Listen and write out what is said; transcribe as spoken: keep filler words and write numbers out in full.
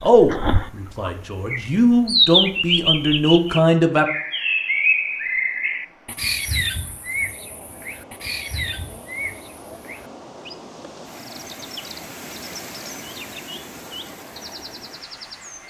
"Oh," replied George, "you don't be under no kind of app..."